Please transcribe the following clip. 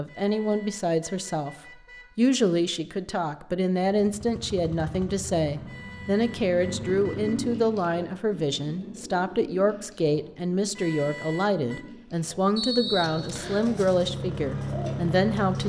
of anyone besides herself. Usually she could talk, but in that instant she had nothing to say. Then a carriage drew into the line of her vision, stopped at York's gate, and Mr. York alighted and swung to the ground a slim girlish figure, and then helped